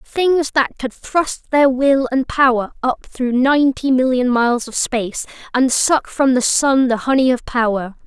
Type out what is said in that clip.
Things that could thrust their will and power up through 90 million miles of space and suck from the sun the honey of power.